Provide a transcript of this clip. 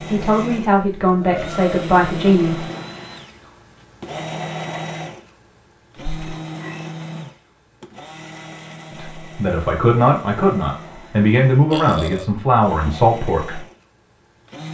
He told me how he'd gone back to say goodbye to Jeannie. That if I could not, I could not, and began to move around to get some flour and salt pork.